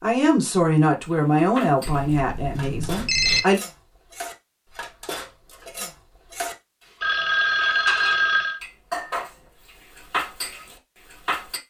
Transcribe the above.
I am sorry not to wear my own alpine hat, Aunt Hazel.